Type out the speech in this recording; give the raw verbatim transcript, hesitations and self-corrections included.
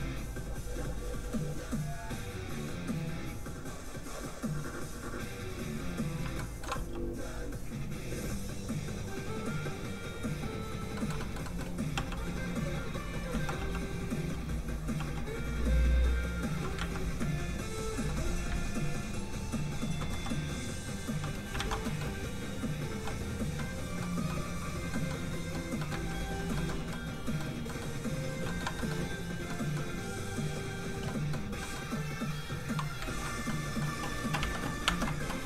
(no speech)